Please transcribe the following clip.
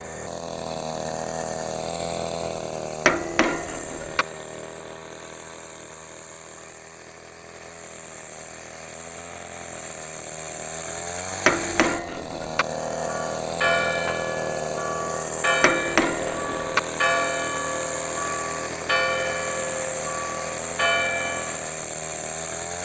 (no speech)